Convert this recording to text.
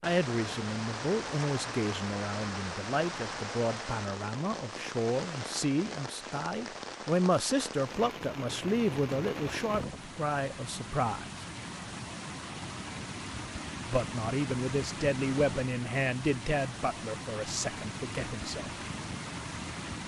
I had risen in the boat and was gazing around in delight at the broad panorama of shore and sea and sky, when my sister plucked at my sleeve with a little short cry of surprise. But not even with this deadly weapon in hand did Tad Butler for a second forget himself.